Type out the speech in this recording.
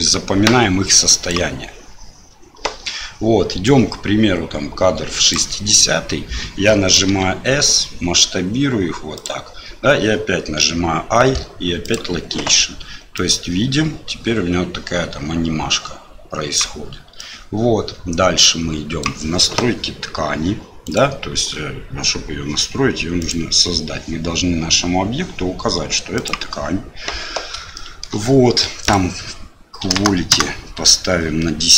Запоминаем их состояние. Вот, идем, к примеру, там кадр в 60. Я нажимаю S, масштабирую их вот так. Да, и опять нажимаю I и опять Location. То есть видим, теперь у меня вот такая там анимашка происходит. Вот, дальше мы идем в настройки ткани. Да, то есть, чтобы ее настроить, ее нужно создать. Мы должны нашему объекту указать, что это ткань. Вот, там quality поставим на 10.